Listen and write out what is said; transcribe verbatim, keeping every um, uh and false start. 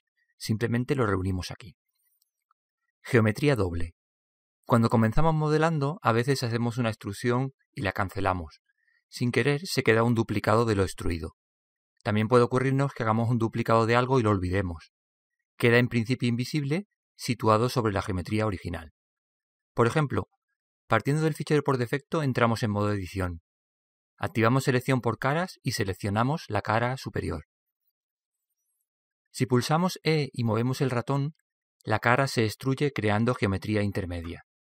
Simplemente lo reunimos aquí. Geometría doble. Cuando comenzamos modelando, a veces hacemos una extrusión y la cancelamos. Sin querer se queda un duplicado de lo extruido. También puede ocurrirnos que hagamos un duplicado de algo y lo olvidemos. Queda en principio invisible, situado sobre la geometría original. Por ejemplo, partiendo del fichero por defecto, entramos en modo edición. Activamos selección por caras y seleccionamos la cara superior. Si pulsamos E y movemos el ratón, la cara se extruye creando geometría intermedia.